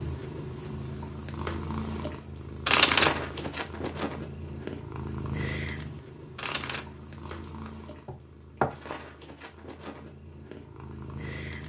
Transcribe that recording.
(no speech)